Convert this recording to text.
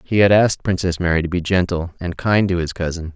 He had asked Princess Mary to be gentle and kind to his cousin,